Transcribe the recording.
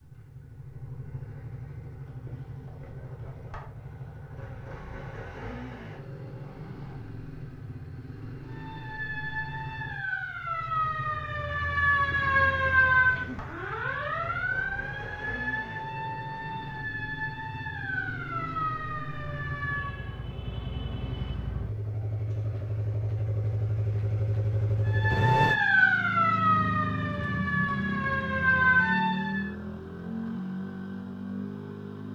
(no speech)